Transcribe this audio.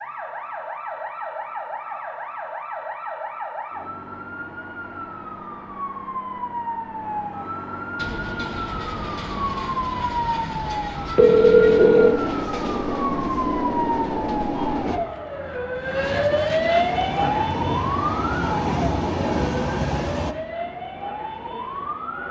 (no speech)